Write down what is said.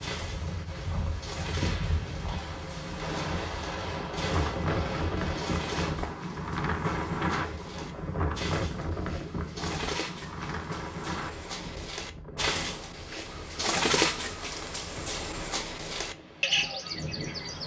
(no speech)